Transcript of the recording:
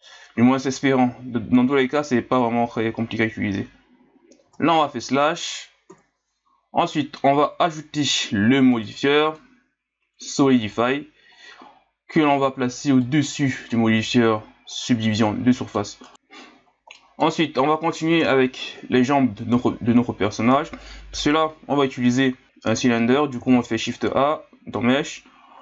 du moins espérant. Dans tous les cas, c'est pas vraiment très compliqué à utiliser. Là, on va faire slash. Ensuite, on va ajouter le modifieur solidify que l'on va placer au-dessus du modifieur subdivision de surface. Ensuite, on va continuer avec les jambes de notre personnage. Cela, on va utiliser un cylinder. Du coup, on fait Shift A dans Mesh.